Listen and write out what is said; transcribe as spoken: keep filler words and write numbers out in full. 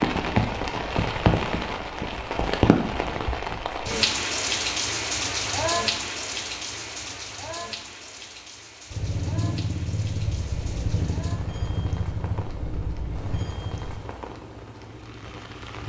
(no speech)